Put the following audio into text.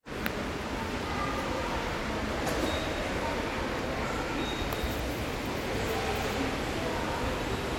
(no speech)